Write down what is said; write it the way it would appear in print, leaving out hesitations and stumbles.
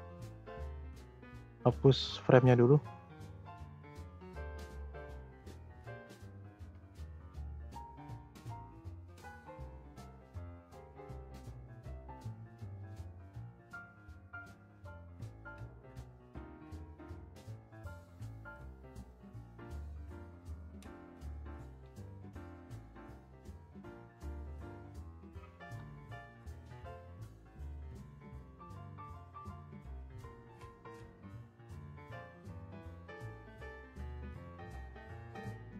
Hapus frame-nya dulu.